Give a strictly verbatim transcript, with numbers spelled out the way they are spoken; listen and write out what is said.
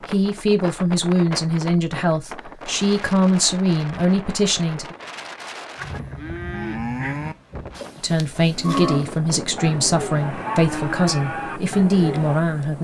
He, feeble from his wounds and his injured health, she, calm and serene, only petitioning to turned faint and giddy from his extreme suffering, faithful cousin, if indeed Morin had